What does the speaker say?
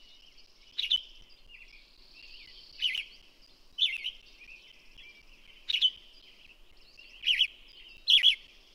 (no speech)